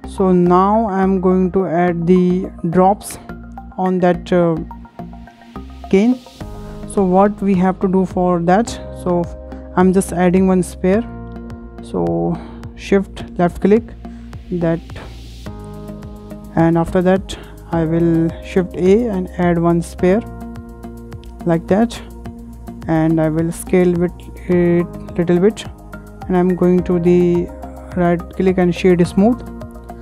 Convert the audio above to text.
So now I am going to add the drops on that cane. So what we have to do for that, so I'm just adding one sphere. So shift left click that, and after that I will shift A and add one sphere like that, and I will scale with it little bit, and I'm going to the right click and shade smooth.